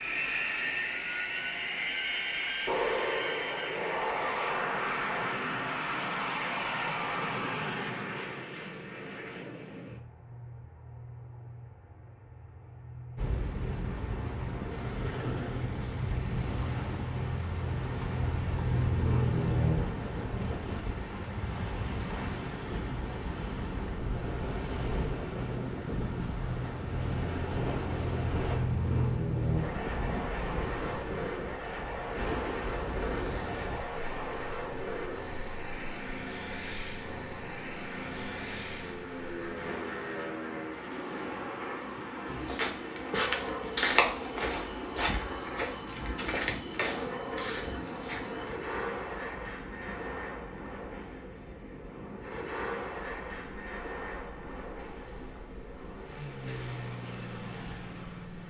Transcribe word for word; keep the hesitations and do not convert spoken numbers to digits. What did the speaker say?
(no speech)